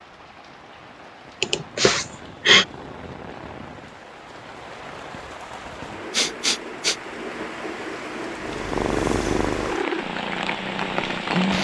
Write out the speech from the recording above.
(no speech)